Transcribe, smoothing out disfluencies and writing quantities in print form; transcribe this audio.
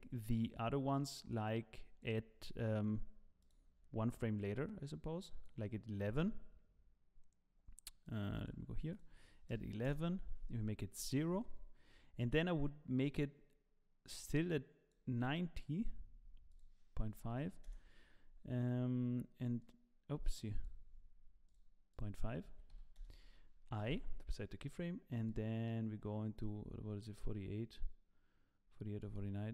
the other ones, like at 1 frame later, I suppose, like at 11. Let me go here. At 11, we make it 0, and then I would make it still at 90.5, and oopsie, 0.5 I beside the keyframe, and then we go into, what is it, 48 or 49.